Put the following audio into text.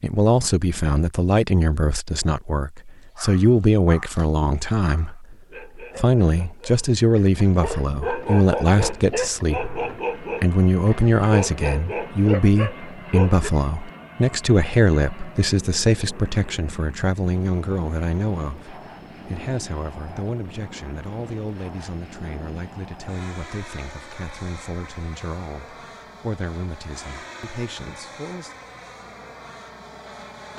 It will also be found that the light in your berth does not work, so you will be awake for a long time. Finally, just as you are leaving Buffalo, you will at last get to sleep, and when you open your eyes again, you will be in Buffalo. Next to a hair lip, this is the safest protection for a traveling young girl that I know of. It has, however, the one objection that all the old ladies on the train are likely to tell you what they think of Catherine Fullerton and Gerald, or their rheumatism. Patience.